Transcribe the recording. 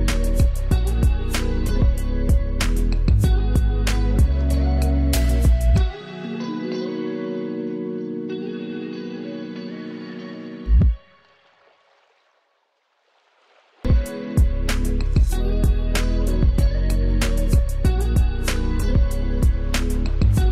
(no speech)